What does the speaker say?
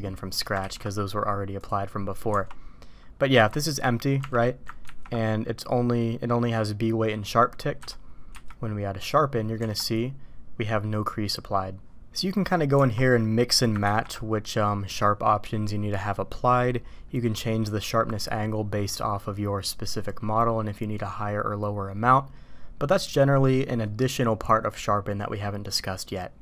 again from scratch because those were already applied from before. But yeah, if this is empty, right, and it only has B weight and sharp ticked, when we add a sharpen, you're going to see we have no crease applied. So you can kind of go in here and mix and match which sharp options you need to have applied. You can change the sharpness angle based off of your specific model and if you need a higher or lower amount. But that's generally an additional part of sharpen that we haven't discussed yet.